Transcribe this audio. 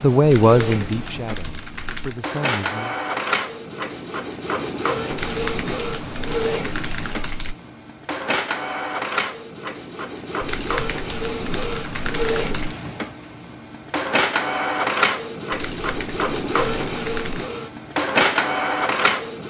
The way was in deep shadow, for the sun was near.